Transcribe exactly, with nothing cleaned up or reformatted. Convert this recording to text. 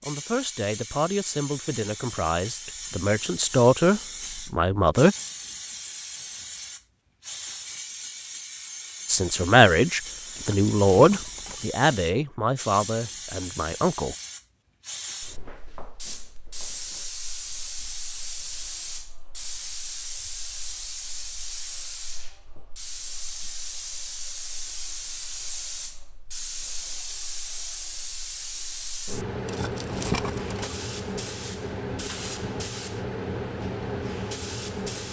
On the first day, the party assembled for dinner comprised the merchant's daughter, my mother, since her marriage, the new lord, the abbé, my father, and my uncle.